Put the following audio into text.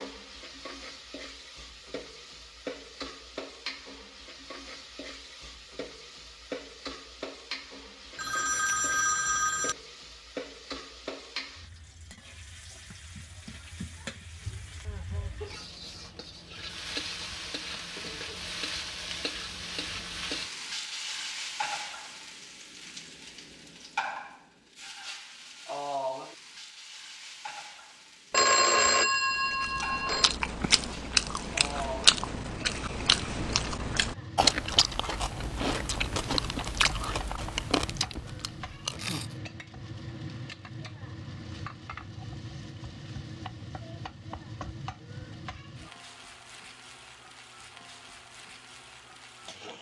(no speech)